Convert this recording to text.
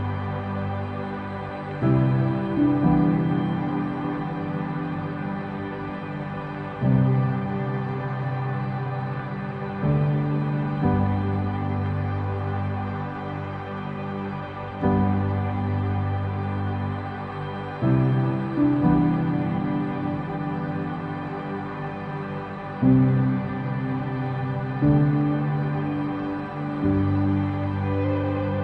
(no speech)